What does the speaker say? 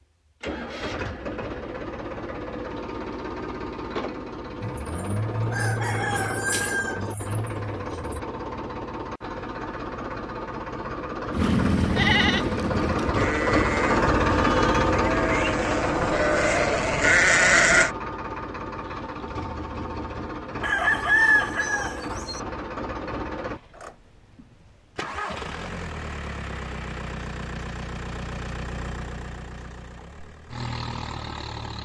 (no speech)